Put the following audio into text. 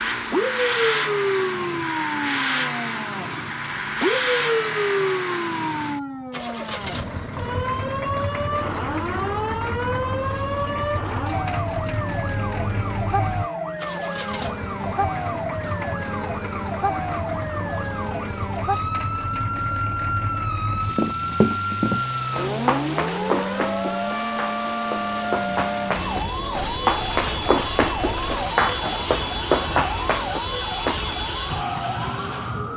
(no speech)